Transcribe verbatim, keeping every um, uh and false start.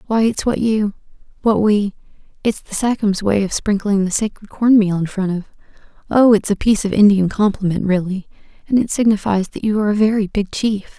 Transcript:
Why, it's what you, what we, it's the Sackham's way of sprinkling the sacred cornmeal in front of. Oh, it's a piece of Indian compliment, really, and it signifies that you are a very big chief.